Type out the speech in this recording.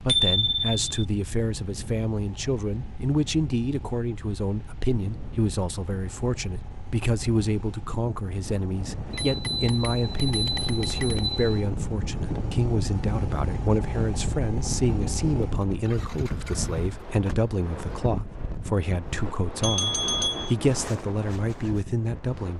But then, as to the affairs of his family and children, in which indeed, according to his own opinion, he was also very fortunate, because he was able to conquer his enemies, yet, in my opinion, he was herein very unfortunate. The king was in doubt about it. One of Herod's friends, seeing a seam upon the inner coat of the slave, and a doubling of the cloth, for he had 2 coats on, he guessed that the letter might be within that doubling,